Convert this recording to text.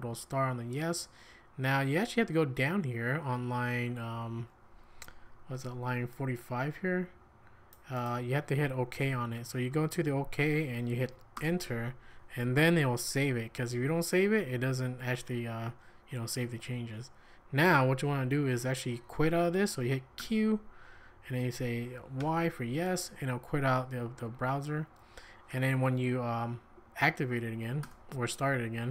little star on the yes. Now you actually have to go down here on line what's that, line 45 here. You have to hit OK on it. So you go to the OK and you hit enter, and then it will save it, because if you don't save it, it doesn't actually you know, save the changes. Now what you want to do is actually quit out of this. So you hit Q and then you say Y for yes, and it'll quit out the browser. And then when you activate it again or start it again,